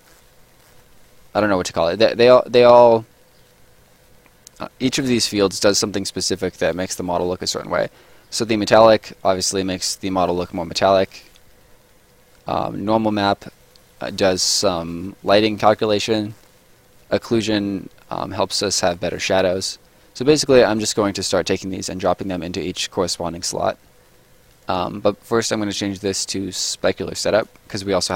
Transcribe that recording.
I don't know what to call it. They all each of these fields does something specific that makes the model look a certain way. So the metallic obviously makes the model look more metallic. Normal map does some lighting calculation. Occlusion helps us have better shadows. So basically I'm just going to start taking these and dropping them into each corresponding slot. But first I'm going to change this to spicular setup because we also